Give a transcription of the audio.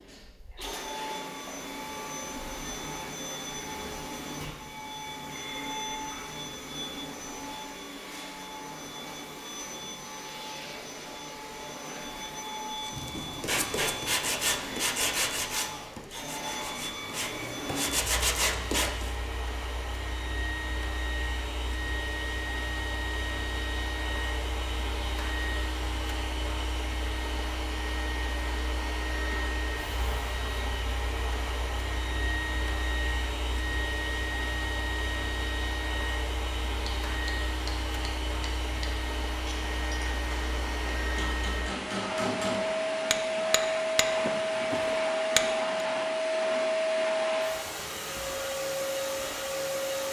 (no speech)